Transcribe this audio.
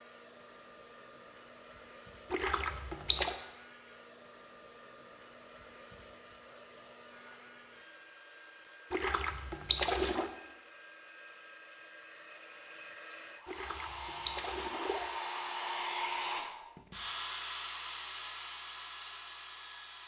(no speech)